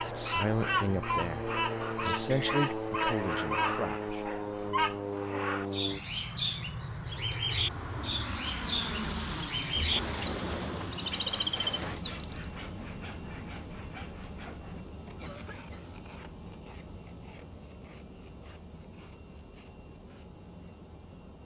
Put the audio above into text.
That silent thing up there is essentially a collision crash.